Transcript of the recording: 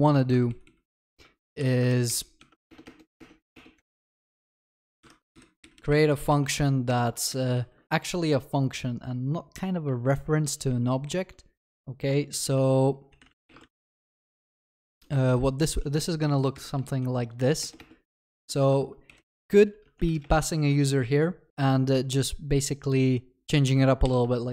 want to do is create a function that's actually a function and not kind of a reference to an object. Okay, so what this is gonna look something like this. So could be passing a user here and just basically changing it up a little bit, like